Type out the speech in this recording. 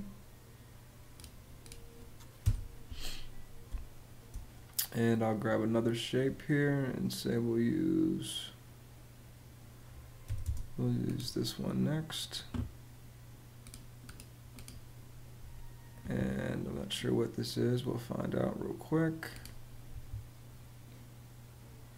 And I'll grab another shape here and say we'll use this one next. And I'm not sure what this is. We'll find out real quick.